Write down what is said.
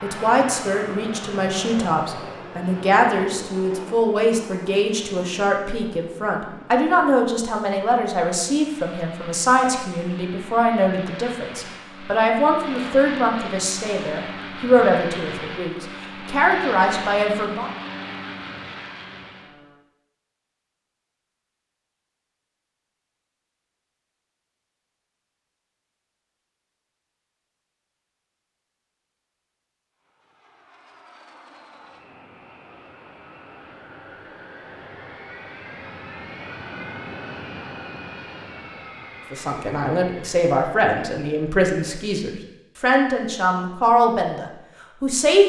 Its wide skirt reached to my shoe tops, and the gathers to its full waist were gauged to a sharp peak in front. I do not know just how many letters I received from him from the science community before I noted the difference, but I have one from the 3rd month of his stay there, he wrote every 2 or 3 weeks, characterized by a verbose. The sunken island, save our friends and the imprisoned skeezers. Friend and chum Carl Benda, who saved